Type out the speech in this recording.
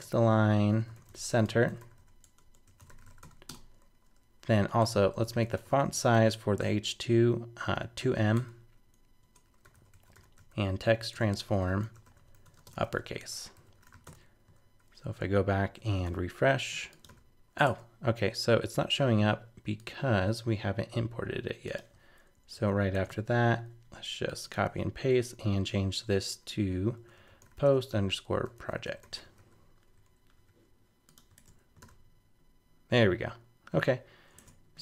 the line center. Then also let's make the font size for the H2 2M, and text transform uppercase. So if I go back and refresh, oh, okay, so it's not showing up because we haven't imported it yet. So right after that, let's just copy and paste and change this to post_project. There we go. Okay.